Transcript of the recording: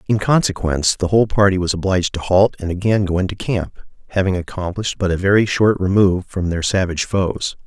In consequence, the whole party was obliged to halt and again go into camp, having accomplished but a very short remove from their savage foes.